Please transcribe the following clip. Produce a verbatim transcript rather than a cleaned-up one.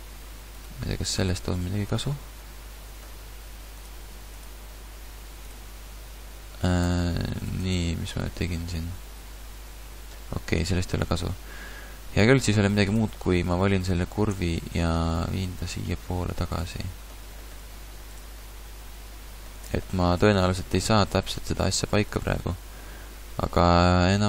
ma ei tea, kas sellest on midagi kasu. Äh, nii, mis ma tegin siin? Okei, okay, sellest ei ole kasu. Hea küll, siis ei ole midagi muud, kui ma valin selle kurvi ja viin ta siia poole tagasi. Et ma tõenäoliselt ei saa täpselt seda asja paika praegu. Aga enam